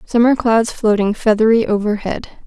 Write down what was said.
Summer clouds floating feathery overhead.